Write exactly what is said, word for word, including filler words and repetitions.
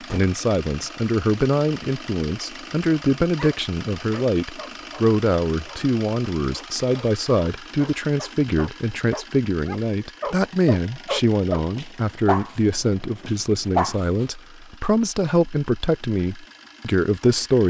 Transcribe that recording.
and in silence, under her benign influence, under the benediction of her light, rode our two wanderers side by side through the transfigured and transfiguring night. "That man," she went on, after the assent of his listening silence, "promised to help and protect me." The figure of this story